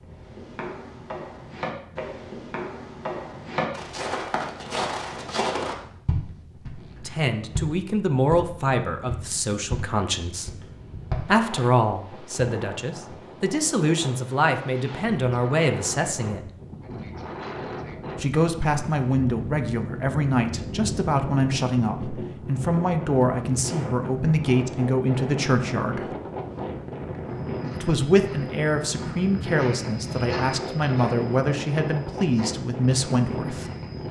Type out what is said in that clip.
Tend to weaken the moral fiber of the social conscience. After all, said the Duchess, the disillusions of life may depend on our way of assessing it. She goes past my window regular every night, just about when I'm shutting up, and from my door I can see her open the gate and go into the churchyard. It was with an air of supreme carelessness that I asked my mother whether she had been pleased with Miss Wentworth.